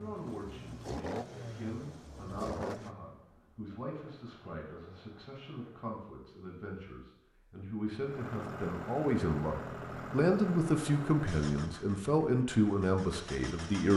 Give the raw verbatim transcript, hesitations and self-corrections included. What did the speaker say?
On ward sheet, Kim Anand Kahan, whose life is described as a succession of conflicts and adventures, and who is said to have been always in love, landed with a few companions and fell into an ambuscade of the